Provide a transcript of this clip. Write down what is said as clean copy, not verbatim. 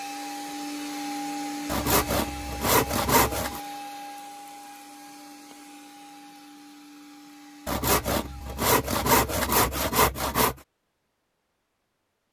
(no speech)